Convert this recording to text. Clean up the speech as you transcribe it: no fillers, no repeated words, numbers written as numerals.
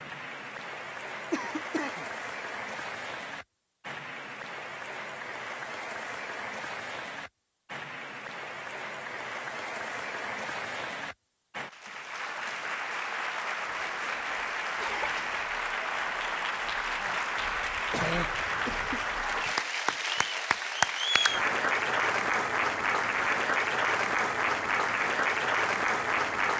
(no speech)